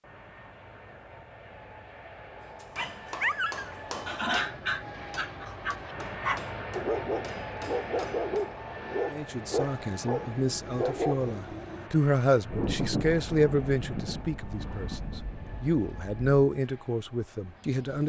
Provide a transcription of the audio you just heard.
Natured sarcasm of Miss Altifiorla. To her husband she scarcely ever ventured to speak of these persons. Yule had no intercourse with them. She had